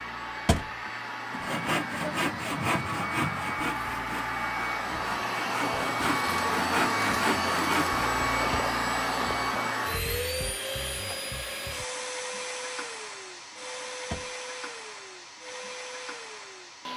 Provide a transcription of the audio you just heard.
(no speech)